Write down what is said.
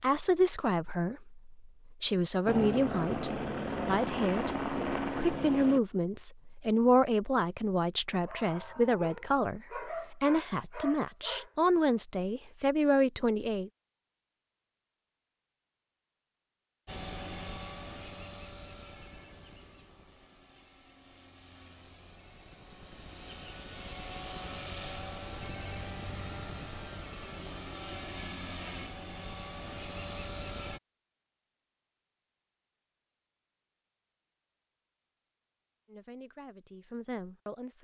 As to describe her, she was over medium height, light-haired, quick in her movements, and wore a black and white striped dress with a red collar, and a hat to match. On Wednesday, February 28th, of any gravity from them.